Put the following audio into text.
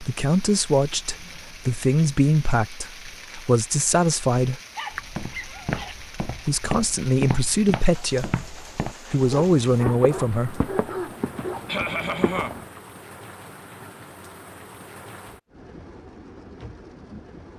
The Countess watched the things being packed, was dissatisfied, was constantly in pursuit of Petya, who was always running away from her.